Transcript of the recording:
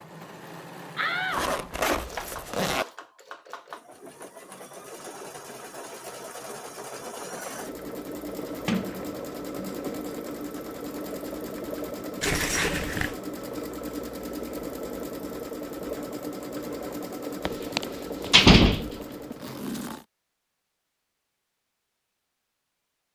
(no speech)